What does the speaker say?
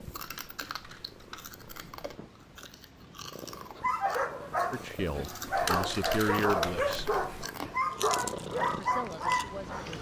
Churchill in Superior Bliss.